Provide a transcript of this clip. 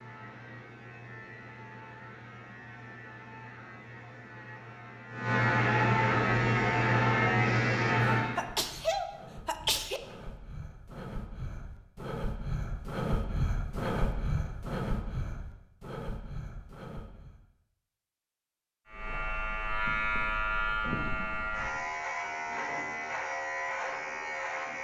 (no speech)